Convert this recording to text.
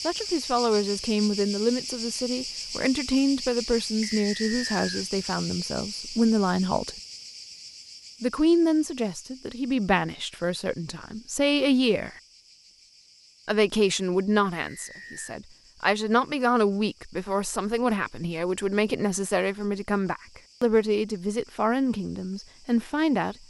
Such of his followers as came within the limits of the city were entertained by the persons near to whose houses they found themselves when the line halted. The queen then suggested that he be banished for a certain time, say a year. A vacation would not answer, he said. I should not be gone a week before something would happen here which would make it necessary for me to come back. Liberty to visit foreign kingdoms and find out